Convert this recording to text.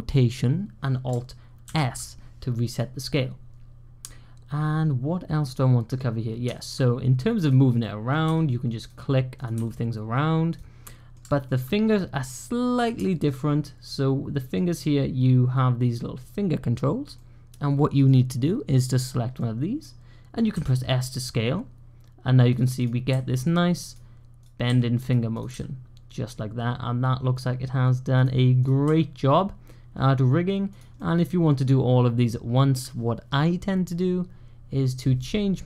rotation, and Alt-S to reset the scale. And what else do I want to cover here? Yes, so in terms of moving it around, you can just click and move things around, but the fingers are slightly different. So the fingers here, you have these little finger controls, and what you need to do is to select one of these, and you can press S to scale, and now you can see we get this nice bend in finger motion, just like that, and that looks like it has done a great job at rigging. And if you want to do all of these at once, what I tend to do is to change